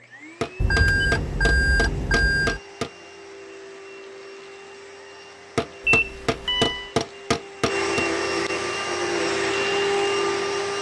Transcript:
(no speech)